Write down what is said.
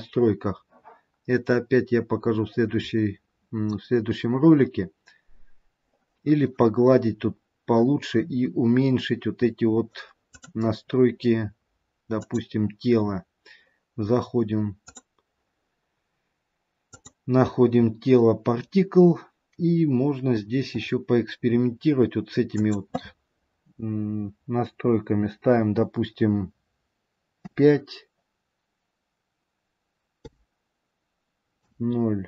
настройках. Это опять я покажу в следующем ролике. Или погладить тут получше и уменьшить вот эти вот настройки, допустим, тела. Заходим, находим тело Particle, и можно здесь еще поэкспериментировать вот с этими вот настройками. Ставим, допустим, 5, 0.